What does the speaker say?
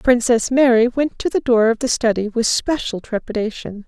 Princess Mary went to the door of the study with special trepidation.